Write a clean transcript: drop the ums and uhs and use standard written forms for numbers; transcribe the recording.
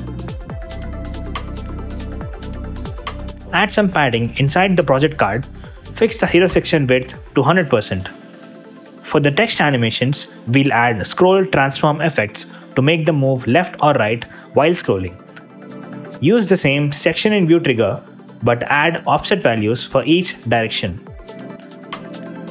Add some padding inside the project card. Fix the hero section width to 100%. For the text animations, we'll add scroll transform effects to make them move left or right while scrolling. Use the same section in view trigger, but add offset values for each direction.